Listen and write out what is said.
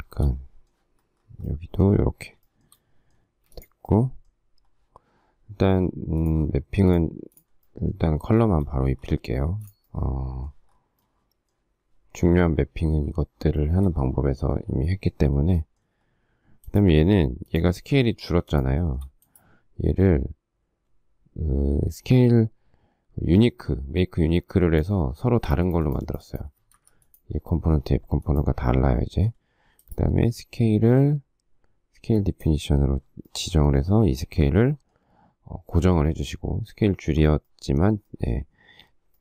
약간 여기도 이렇게 됐고, 일단 매핑은 일단 컬러만 바로 입힐게요. 중요한 매핑은 이것들을 하는 방법에서 이미 했기 때문에. 그 다음에 얘가 스케일이 줄었잖아요. 얘를 스케일 메이크 유니크를 해서 서로 다른 걸로 만들었어요. 이 컴포넌트 F 컴포넌트가 달라요 이제. 그 다음에 스케일 디피니션으로 지정을 해서 이 스케일을 고정을 해주시고, 스케일 줄이었지만